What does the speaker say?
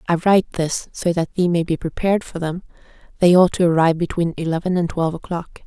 I write this so that thee may be prepared for them. They ought to arrive between 11 and 12 o'clock.